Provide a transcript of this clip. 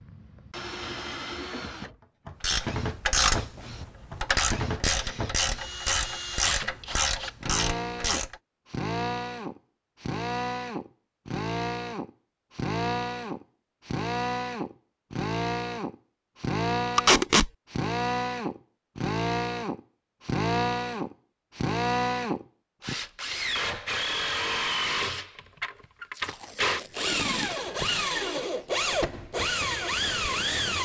(no speech)